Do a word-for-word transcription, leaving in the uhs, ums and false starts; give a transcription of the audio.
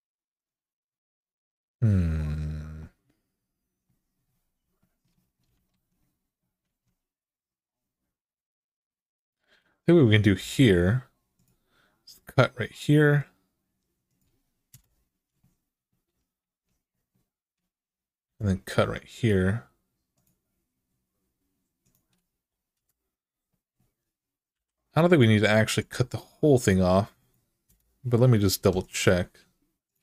Hmm. I think what we can do here is cut right here. And then cut right here. I don't think we need to actually cut the whole thing off, but let me just double check.